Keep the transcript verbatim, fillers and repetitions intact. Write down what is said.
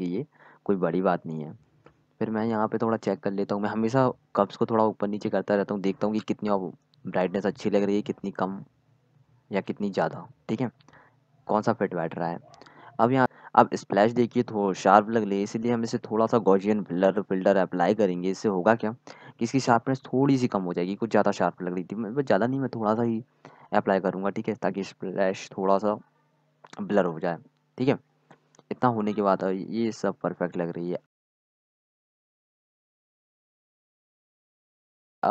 ये कोई बड़ी बात नहीं है। फिर मैं यहाँ पे थोड़ा चेक कर लेता हूँ। मैं हमेशा कप्स को थोड़ा ऊपर नीचे करता रहता हूँ, देखता हूँ कि कितनी ब्राइटनेस अच्छी लग रही है, कितनी कम या कितनी ज़्यादा, ठीक है, कौन सा फिट बैठ रहा है। अब यहाँ अब स्प्लैश देखिए थोड़ा शार्प लग रही है, इसलिए हम इसे थोड़ा सा गॉसियन फिल्टर फिल्टर अप्लाई करेंगे। इससे होगा क्या कि इसकी शार्पनेस थोड़ी सी कम हो जाएगी, कुछ ज़्यादा शार्प लग रही थी, मैं ज़्यादा नहीं, मैं थोड़ा सा ही अप्लाई करूँगा, ठीक है, ताकि स्प्लैश थोड़ा सा ब्लर हो जाए, ठीक है। इतना होने के बाद ये सब परफेक्ट लग रही है।